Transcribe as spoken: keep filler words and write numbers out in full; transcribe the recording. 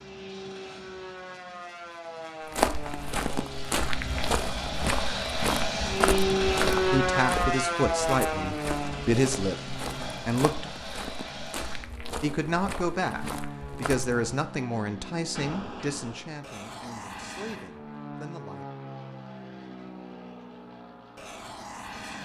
He tapped with his foot slightly, bit his lip, and looked. He could not go back, because there is nothing more enticing, disenchanting, and enslaving than the life.